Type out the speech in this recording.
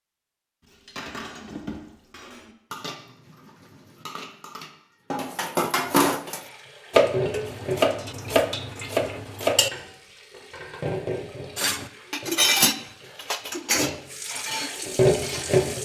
(no speech)